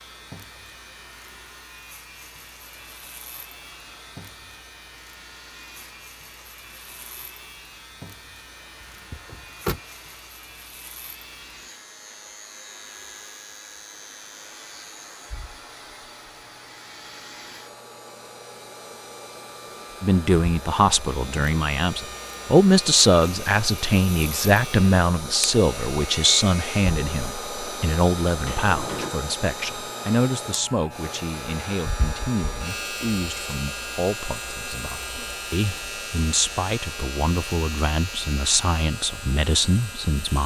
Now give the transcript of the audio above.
Been doing at the hospital during my absence. Old Mr. Suggs ascertained the exact amount of the silver which his son handed him in an old leathern pouch for inspection. I noticed the smoke which he inhaled continually oozed from all parts of his body. In spite of the wonderful advance in the science of medicine since my